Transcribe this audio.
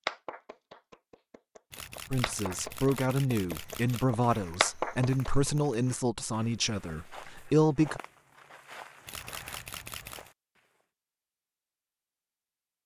Princes broke out anew in bravados and in personal insults on each other,